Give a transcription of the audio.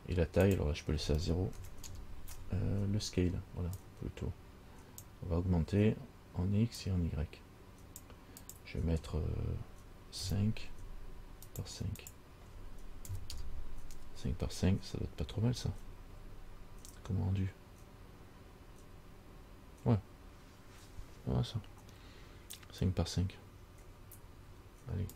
Et la taille, alors là je peux laisser à 0. Le scale, voilà, plutôt. On va augmenter en X et en Y. Je vais mettre 5 par 5. 5 par 5, ça doit être pas trop mal ça. Comme rendu. Ouais. Voilà ça. 5 par 5. Allez.